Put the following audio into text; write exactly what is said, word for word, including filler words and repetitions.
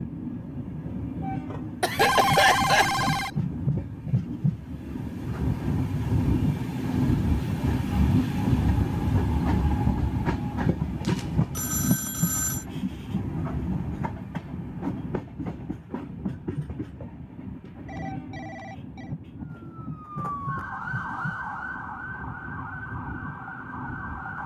(no speech)